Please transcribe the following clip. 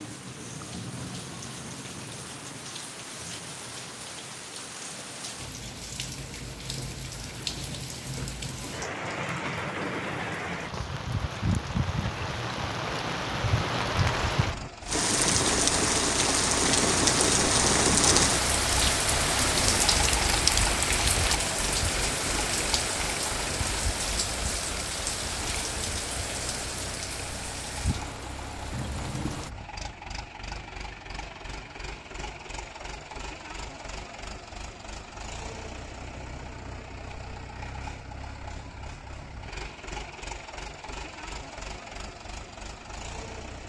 (no speech)